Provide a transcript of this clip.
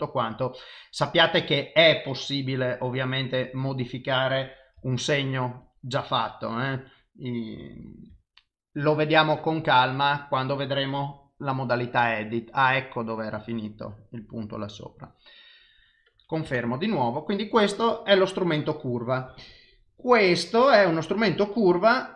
tutto quanto. Sappiate che è possibile ovviamente modificare un segno già fatto, lo vediamo con calma quando vedremo la modalità edit. Ecco dove era finito il punto là sopra. Confermo di nuovo, quindi questo è lo strumento curva. Questo è uno strumento curva